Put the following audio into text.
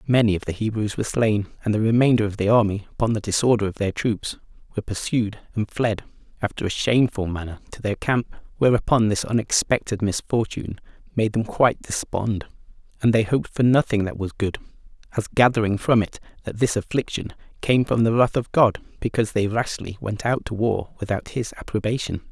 Many of the Hebrews were slain, and the remainder of the army, upon the disorder of their troops, were pursued and fled, after a shameful manner, to their camp, whereupon this unexpected misfortune made them quite despond, and they hoped for nothing that was good, as gathering from it that this affliction came from the wrath of God, because they rashly went out to war without his approbation.